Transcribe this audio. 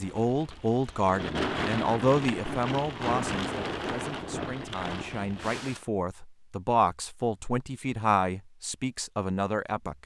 the old garden, and although the ephemeral blossoms of the present springtime shine brightly forth, the box, full 20 feet high, speaks of another epoch.